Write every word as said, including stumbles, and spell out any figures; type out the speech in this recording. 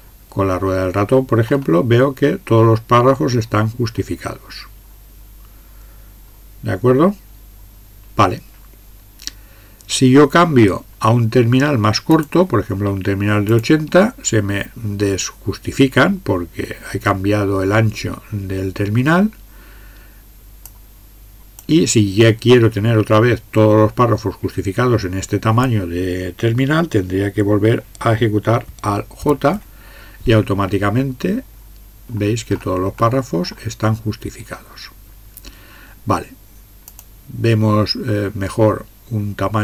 Con la rueda del ratón, por ejemplo, veo que todos los párrafos están justificados. ¿De acuerdo? Vale. Si yo cambio a un terminal más corto, por ejemplo a un terminal de ochenta, se me desjustifican porque he cambiado el ancho del terminal. Y si ya quiero tener otra vez todos los párrafos justificados en este tamaño de terminal, tendría que volver a ejecutar al J y automáticamente veis que todos los párrafos están justificados. Vale, vemos eh, mejor un tamaño